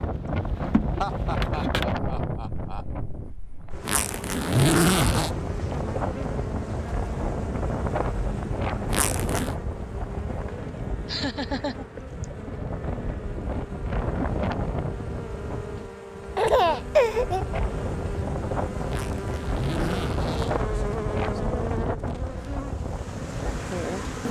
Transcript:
(no speech)